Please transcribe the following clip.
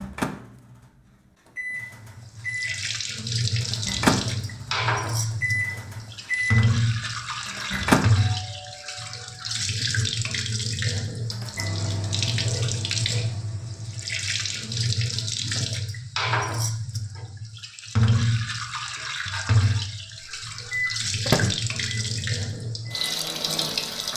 (no speech)